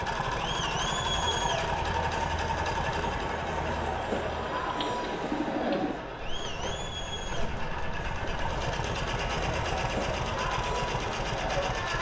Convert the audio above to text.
(no speech)